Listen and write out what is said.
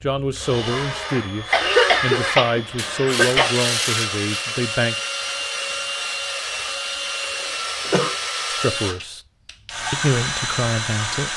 John was sober and studious, and besides was so well grown for his age that they banked Strephorus. Ignorant to cry about it,